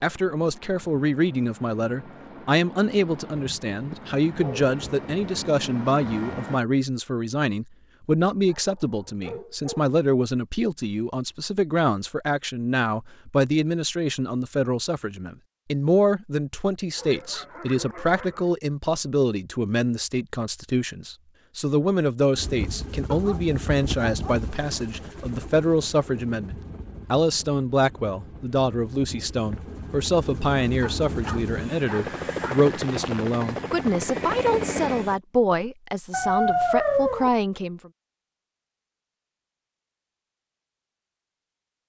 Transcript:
After a most careful rereading of my letter, I am unable to understand how you could judge that any discussion by you of my reasons for resigning would not be acceptable to me, since my letter was an appeal to you on specific grounds for action now by the administration on the federal suffrage amendment. In more than 20 states, it is a practical impossibility to amend the state constitutions, so the women of those states can only be enfranchised by the passage of the federal suffrage amendment. Alice Stone Blackwell, the daughter of Lucy Stone, herself a pioneer suffrage leader and editor, wrote to Mr. Malone, "Goodness, if I don't settle that boy," as the sound of fretful crying came from